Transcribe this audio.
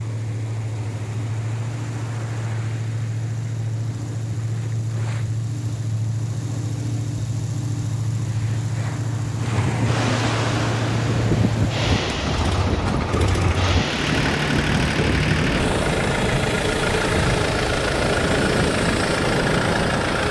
(no speech)